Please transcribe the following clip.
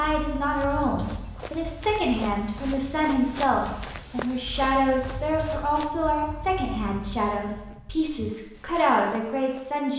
It is not her own. It is second hand from the sun himself, and her shadows therefore also are second hand shadows, pieces cut out of the great sunshine.